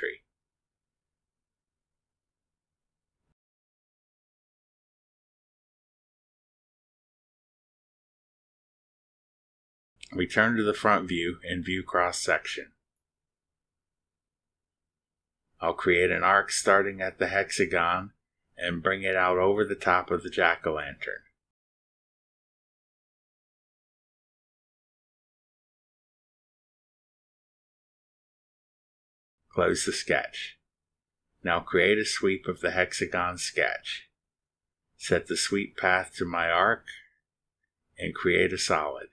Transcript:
We turn to the front view and view cross-section. I'll create an arc starting at the hexagon and bring it out over the top of the jack-o'-lantern. Close the sketch. Now create a sweep of the hexagon sketch. Set the sweep path to my arc and create a solid.